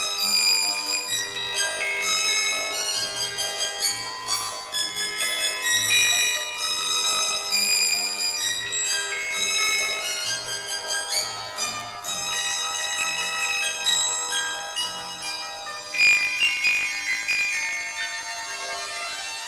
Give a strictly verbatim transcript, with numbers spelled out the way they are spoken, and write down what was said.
(no speech)